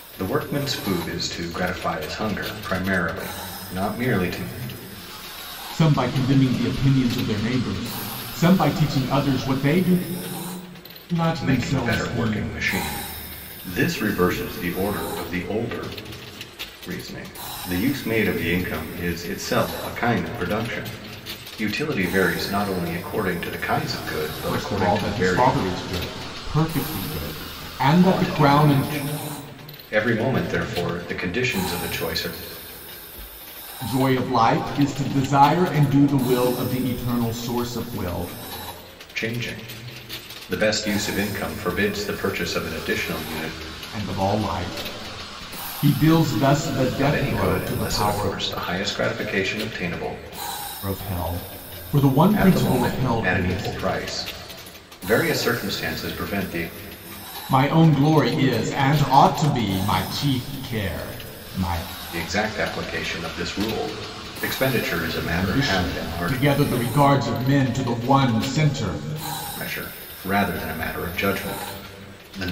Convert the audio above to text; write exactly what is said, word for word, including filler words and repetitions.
The workman's food is to gratify his hunger, primarily, not merely to... Some by condemning the opinions of their neighbors, some by teaching others what they do, not making a better working machine. This reverses the order of the older reasoning. The use made of the income is itself a kind of production. Utility varies not only according to the kinds of good, but according to the various... Father is good, perfectly good, and that the crown and... Every moment, therefore, the conditions of the choice are... Joy of life is to desire and do the will of the eternal source of will. Changing. The best use of income forbids the purchase of an additional unit. And of all life. He builds thus the death row to the power the highest gratification obtainable of hell. For the one at principle the moment, of hell at an equal price. Various circumstances prevent the... My own glory is, and ought to be, my chief care. My... The exact application of this rule. Expenditure is a matter of habit and art. Together the regards of men to the one center. Measure, rather than a matter of judgment. The